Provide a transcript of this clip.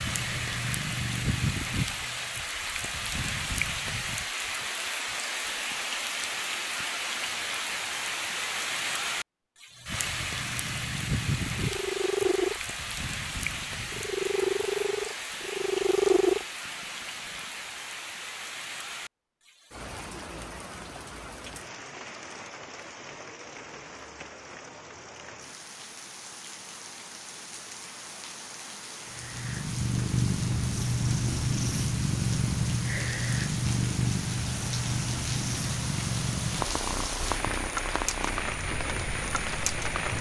(no speech)